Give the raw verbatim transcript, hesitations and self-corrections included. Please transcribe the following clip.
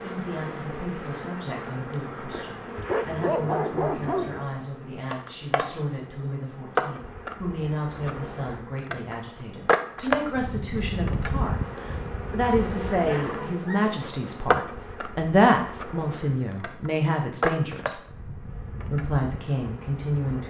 It is the act of a faithful subject and a good Christian, and having once more cast her eyes over the act, she restored it to Louis the Fourteenth, whom the announcement of the son greatly agitated. To make restitution of a park, that is to say, His Majesty's park, and that, Monseigneur, may have its dangers, replied the king, continuing to